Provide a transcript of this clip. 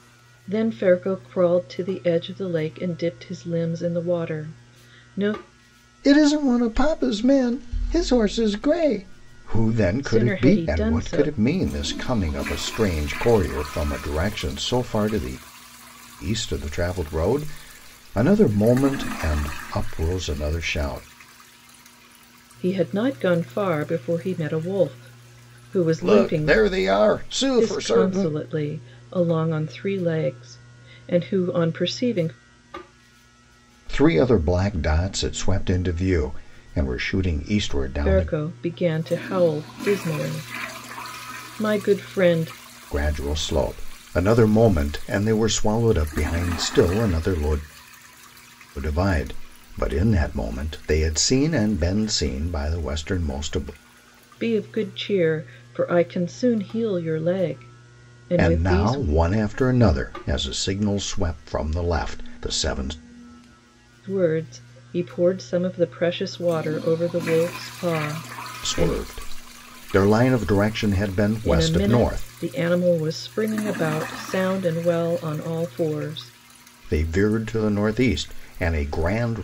Then Ferko crawled to the edge of the lake and dipped his limbs in the water. No, it isn't one of Papa's men. His horse is gray. Who then could it be, and what could it mean, this coming of a strange courier from a direction so far to the east of the traveled road? Another moment, and up rose another shout. He had not gone far before he met a wolf, who was limping there they are, Sue, for certain, disconsolately along on 3 legs, and who, on perceiving 3 other black dots, had swept into view and were shooting eastward down Ferko began to howl dismally. My good friend. Gradual slope. Another moment, and they were swallowed up behind still another low divide. But in that moment they had seen and been seen by the westernmost of. Be of good cheer, for I can soon heal your leg. And now, one after another, as a signal swept from the left, the 7 words, he poured some of the precious water over the wolf's paw. Swerved. Their line of direction had been west of north. The animal was springing about, sound and well on all 4s. They veered to the northeast, and a grand